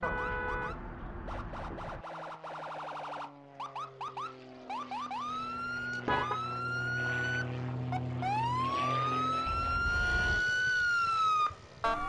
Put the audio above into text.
(no speech)